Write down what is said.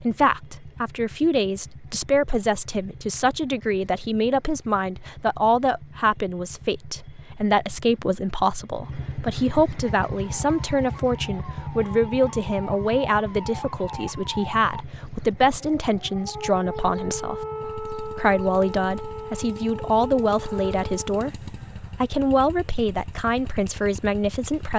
In fact, after a few days, despair possessed him to such a degree that he made up his mind that all that happened was fate, and that escape was impossible. But he hoped devoutly some turn of fortune would reveal to him a way out of the difficulties which he had, with the best intentions, drawn upon himself. Cried Wali Dad, as he viewed all the wealth laid at his door. "I can well repay that kind prince for his magnificent present